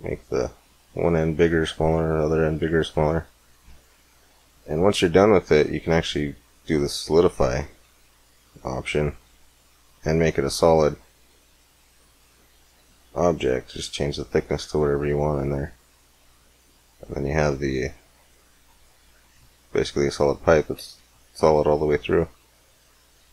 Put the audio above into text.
Make the one end bigger, smaller, the other end bigger, smaller. And once you're done with it, you can actually do the solidify option and make it a solid object. Just change the thickness to whatever you want in there. And then you have the basically a solid pipe that's solid all the way through.